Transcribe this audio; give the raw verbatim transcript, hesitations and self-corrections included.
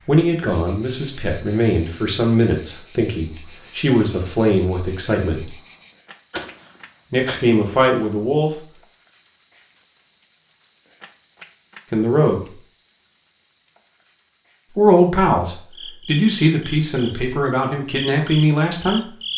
When he had gone, Missus Pet remained for some minutes, thinking. She was aflame with excitement. Next came a fight with a wolf in the road. We're old pals. Did you see the piece in the paper about him kidnapping me last time?